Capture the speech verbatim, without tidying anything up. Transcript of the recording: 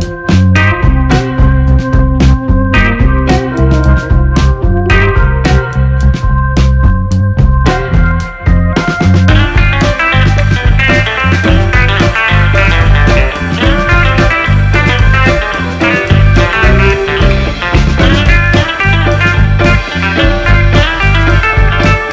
(no speech)